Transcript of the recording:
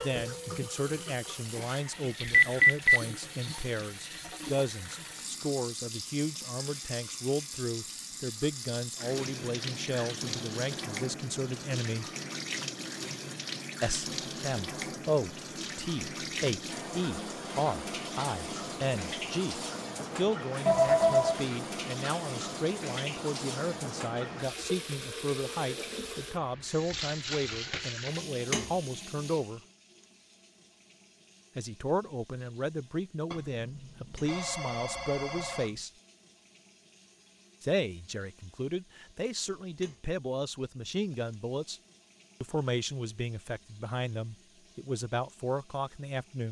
Then, in concerted action, the lines opened at alternate points in pairs. Dozens, scores of the huge armored tanks rolled through, their big guns already blazing shells into the ranks of this concerted enemy. SMOTHERING. Still going at maximum speed, and now on a straight line towards the American side without seeking a further height, the Taube several times wavered, and a moment later almost turned over. As he tore it open and read the brief note within, a pleased smile spread over his face. "Say," Jerry concluded, "they certainly did pebble us with machine gun bullets." The formation was being effected behind them. It was about 4 o'clock in the afternoon.